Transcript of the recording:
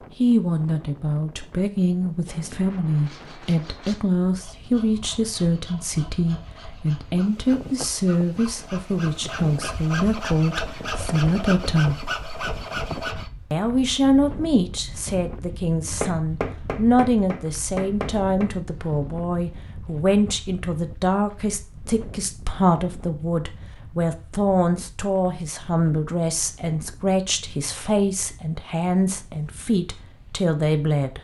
He wandered about begging with his family, and at last he reached a certain city and entered the service of a rich householder called Sthuladatta. "There we shall not meet," said the king's son, nodding at the same time to the poor boy, who went into the darkest, thickest part of the wood, where thorns tore his humble dress and scratched his face and hands and feet till they bled.